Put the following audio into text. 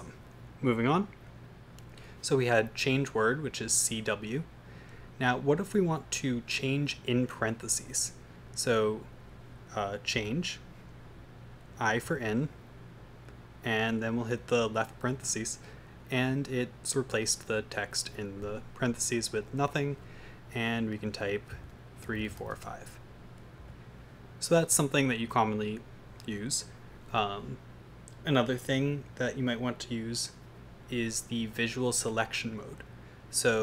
Moving on. So we had change word, which is CW. Now, what if we want to change in parentheses? So change, I for in, and then we'll hit the left parentheses, and it's replaced the text in the parentheses with nothing, and we can type 3, 4, 5. So that's something that you commonly use. Another thing that you might want to use is the visual selection mode. So